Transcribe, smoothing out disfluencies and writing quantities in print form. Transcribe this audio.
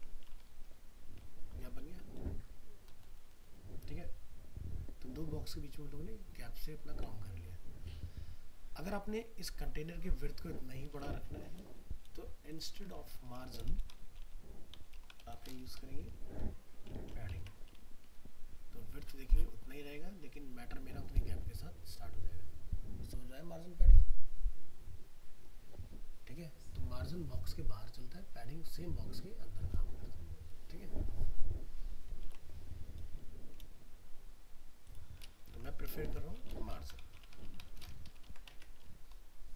यहाँ बन गया, ठीक है। तो 2 बॉक्स के बीच में लोगों ने गैप से अपना काम कर लिया। अगर आपने इस कंटेनर की विड्थ को इतना ही बड़ा रखना है तो इंस्टेड ऑफ मार्जिन आप यूज़ करेंगे पैडिंग। तो विड्थ देखिए उतना ही रहेगा, लेकिन मैटर मेरा उतने गैप के साथ स्टार्ट हो जाएगा। समझ रहा है मार्जिन पैडिंग, ठीक है। तो मार्जिन बॉक्स के बाहर चलता है, पैडिंग सेम बॉक्स के अंदर काम करता है, ठीक है। तो मैं प्रेफर कर रहा हूँ मार्जिन।